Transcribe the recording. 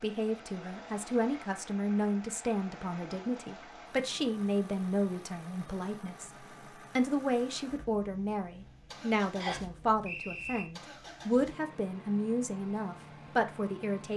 behaved to her as to any customer known to stand upon her dignity, but she made them no return in politeness, and the way she would order Mary, now there was no father to offend, would have been amusing enough, but for the irritation